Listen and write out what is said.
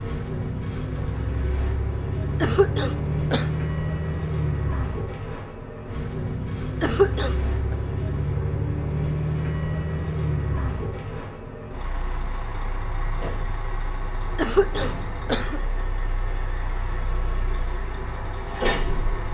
(no speech)